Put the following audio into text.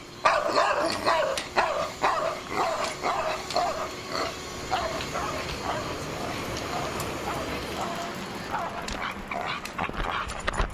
(no speech)